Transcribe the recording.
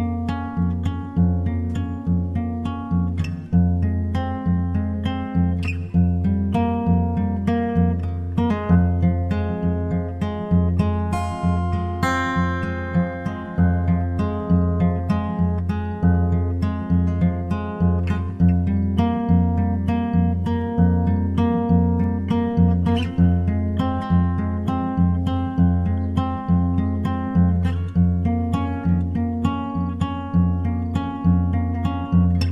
(no speech)